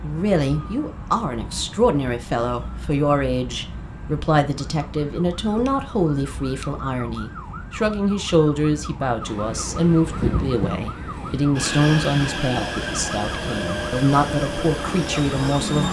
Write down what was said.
"Really, you are an extraordinary fellow for your age," replied the detective in a tone not wholly free from irony. Shrugging his shoulders, he bowed to us and moved quickly away, hitting the stones on his path with his stout cane, though not that a poor creature ate a morsel of